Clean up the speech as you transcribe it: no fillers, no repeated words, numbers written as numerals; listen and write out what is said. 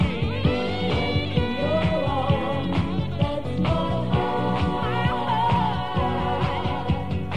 (no speech)